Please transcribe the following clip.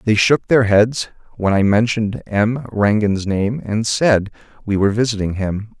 They shook their heads when I mentioned M. Rangan's name and said we were visiting him.